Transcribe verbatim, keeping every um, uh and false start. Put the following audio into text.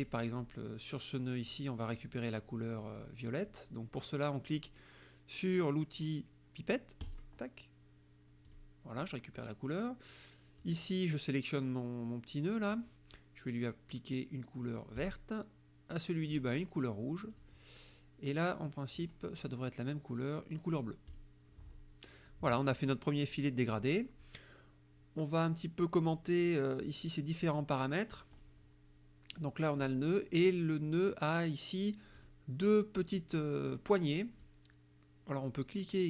Et par exemple, sur ce nœud ici, on va récupérer la couleur euh, violette. Donc pour cela, on clique sur l'outil pipette. Tac. Voilà, je récupère la couleur. Ici, je sélectionne mon, mon petit nœud là. Je vais lui appliquer une couleur verte. À celui du bas, une couleur rouge. Et là, en principe, ça devrait être la même couleur, une couleur bleue. Voilà, on a fait notre premier filet de dégradé. On va un petit peu commenter euh, ici ces différents paramètres. Donc là, on a le nœud, et le nœud a ici deux petites euh, poignées. Alors on peut cliquer